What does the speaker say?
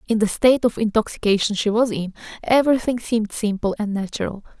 In the state of intoxication she was in, everything seemed simple and natural.